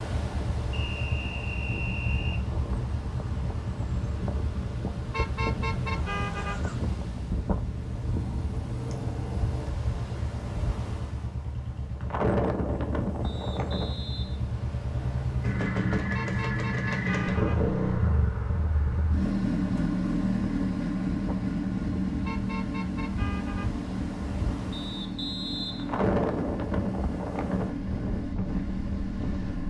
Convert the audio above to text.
(no speech)